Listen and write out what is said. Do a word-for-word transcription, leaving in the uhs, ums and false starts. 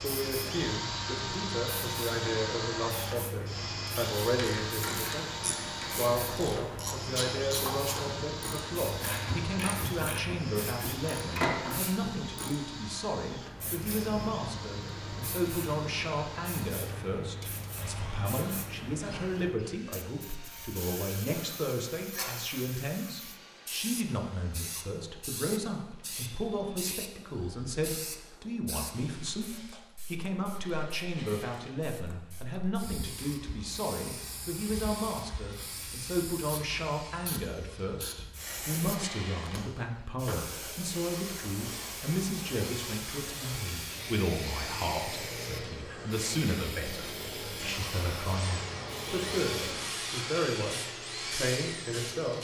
So in a few, the Peter was the idea of the last object had already existed in the while Paul was the idea of the last object of the plot. He came up to our chamber about eleven and had nothing to do to be sorry, but he was our master, and so put on sharp anger at first. As for Pamela, she is at her liberty, I hope, to go away next Thursday, as she intends. She did not know me at first, but rose up and pulled off her spectacles and said, "Do you want me for soup?" He came up to our chamber about eleven and had nothing to do to be sorry, but he was our master, and so put on sharp anger at first. My master ran in the back parlour, and so I withdrew, and Missus Jervis went to attend him. "With all my heart," said he, "and the sooner the better." She fell a crying. The third was very well, plain in itself,